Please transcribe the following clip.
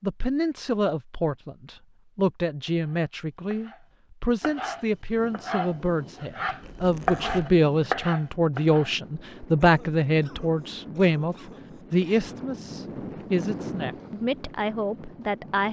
The peninsula of Portland, looked at geometrically, presents the appearance of a bird's head, of which the bill is turned towards the ocean, the back of the head towards Weymouth. The isthmus is its neck. I hope that I